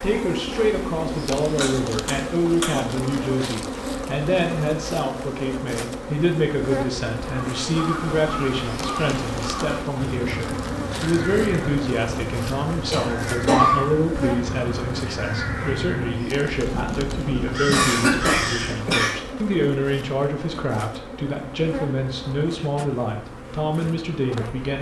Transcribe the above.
Take her straight across the Delaware River and Eau Cabs in New Jersey, and then head south for Cape May. He did make a good descent and received the congratulations of his friends as he stepped from the airship. He was very enthusiastic, and Tom himself was not a little pleased at his own success, for certainly the airship had looked to be a very good proposition at first. The owner in charge of his craft, to that gentleman's no small delight, Tom and Mr. David began